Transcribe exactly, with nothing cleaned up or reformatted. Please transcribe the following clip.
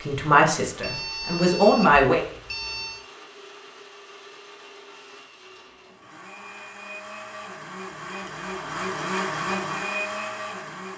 to my sister and was on my way.